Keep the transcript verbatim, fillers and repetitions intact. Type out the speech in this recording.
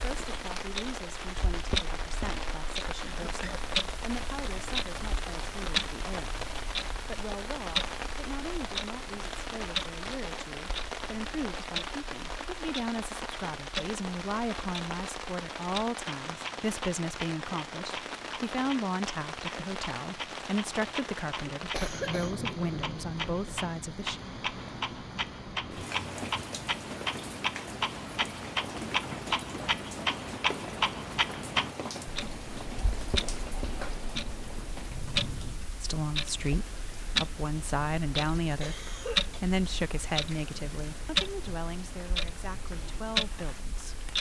Roasted coffee loses from twenty to thirty percent without sufficient roasting, and the powder suffers much by its flavor to the air. But while raw, it not only does not lose its flavor for a year or two, but improves by keeping. Put me down as a subscriber, please, and rely upon my support at all times. This business being accomplished, he found Lon Taft at the hotel and instructed the carpenter to put rows of windows on both sides of the ship. Along the street, up one side and down the other, and then shook his head negatively. Up in the dwellings there were exactly twelve buildings.